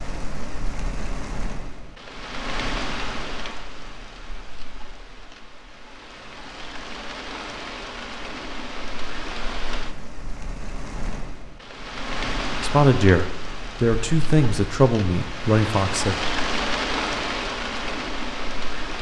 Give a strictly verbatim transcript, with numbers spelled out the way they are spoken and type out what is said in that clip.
Spotted Deer. There are two things that trouble me, Running Fox said.